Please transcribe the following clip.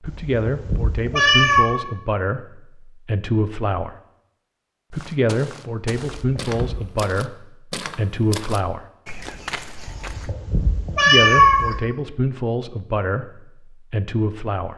Cook together 4 tablespoonfuls of butter and 2 of flour. Cook together 4 tablespoonfuls of butter and 2 of flour. Cook together 4 tablespoonfuls of butter and 2 of flour.